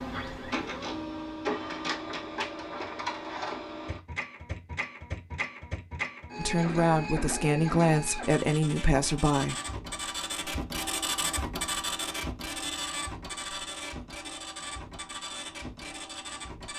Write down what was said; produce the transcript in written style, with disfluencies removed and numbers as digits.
Turned round with a scanning glance at any new passerby.